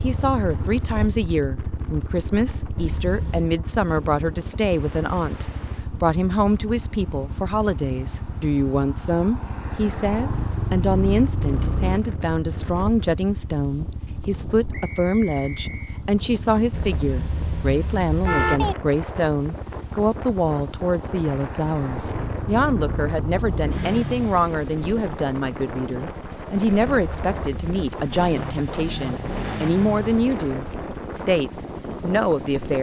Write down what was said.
He saw her 3 times a year, when Christmas, Easter, and midsummer brought her to stay with an aunt, brought him home to his people for holidays. "Do you want some?" he said, and on the instant his hand had found a strong jutting stone, his foot a firm ledge, and she saw his figure, gray flannel against gray stone, go up the wall towards the yellow flowers. The onlooker had never done anything wronger than you have done, my good reader, and he never expected to meet a giant temptation, any more than you do. States, know of the affair.